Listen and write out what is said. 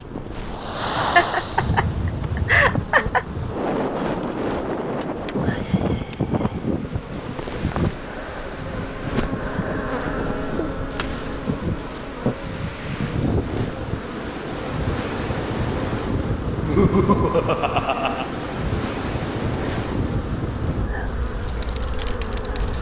(no speech)